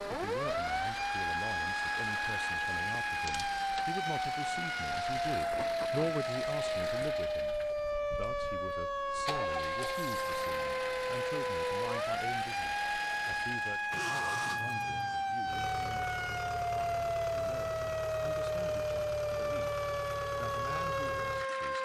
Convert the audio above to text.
If he were a man to feel annoyance at any person coming after him, he would not have received me as he did, nor would he ask me to live with him. But he would have surlily refused to see me, and told me to mind my own business. A few that the world is wondering that you, understand each other to believe that a man who